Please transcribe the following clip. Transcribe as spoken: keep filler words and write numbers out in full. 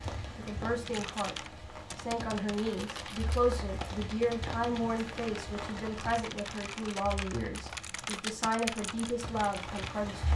with a bursting heart, sank on her knees, to be closer to the dear, time-worn face which had been present with her through long years, with the sign of her deepest love and hardest